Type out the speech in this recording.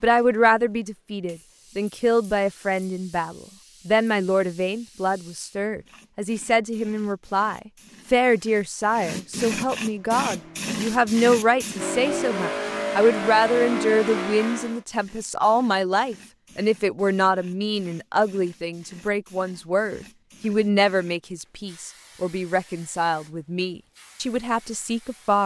But I would rather be defeated than killed by a friend in battle." Then my Lord Yvain's blood was stirred, as he said to him in reply, "Fair dear sire, so help me God, you have no right to say so much. I would rather endure the winds and the tempests all my life, and if it were not a mean and ugly thing to break one's word, he would never make his peace or be reconciled with me. She would have to seek afar